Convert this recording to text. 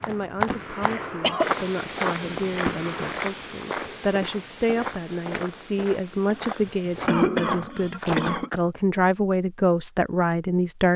and my aunts had promised me, though not till I had wearied them of my coaxing, that I should stay up that night and see as much of the gaiety as was good for me, till it can drive away the ghosts that ride in these dark